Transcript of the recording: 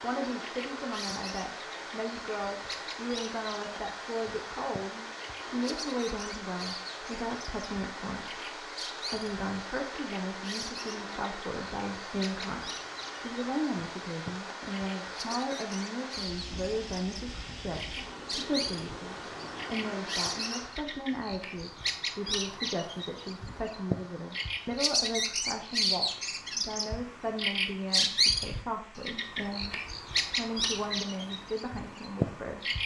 One of these sticking to my head, I bet. Maybe girl, you ain't gonna let that floor get cold. He made his way down the well without touching it once. Having gone first to Venice and then proceeding southward by the same car. He was alone on this occasion, and one of the smaller of the numerous rooms voted by Mrs. Jett to socialism, and noticed that in her specimen attitude, repeated suggestions that she was expecting the visitor. Middle of a crashing waltz, Darnell's suddenly began to play softly, and, turning to one of the men who stood behind him, whispered,